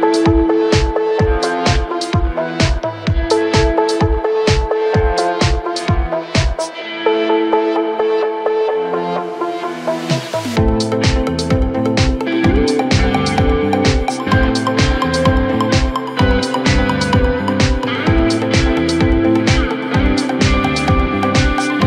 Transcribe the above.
(no speech)